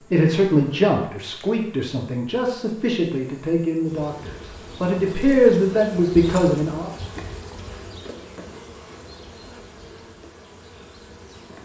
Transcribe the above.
It had certainly jumped or squeaked or something just sufficiently to take in the doctors, but it appears that was because of an